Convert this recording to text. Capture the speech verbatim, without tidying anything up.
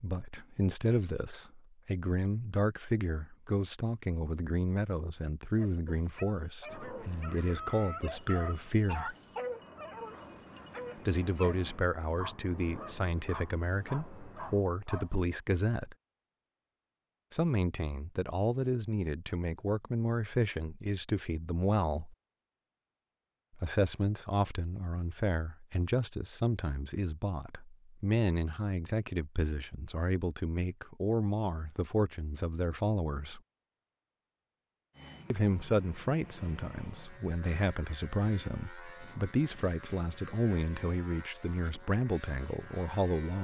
But instead of this, a grim, dark figure goes stalking over the green meadows and through the green forest, and it is called the Spirit of Fear. Does he devote his spare hours to the Scientific American or to the Police Gazette? Some maintain that all that is needed to make workmen more efficient is to feed them well. Assessments often are unfair, and justice sometimes is bought. Men in high executive positions are able to make or mar the fortunes of their followers. Give him sudden fright sometimes when they happen to surprise him, but these frights lasted only until he reached the nearest bramble tangle or hollow log.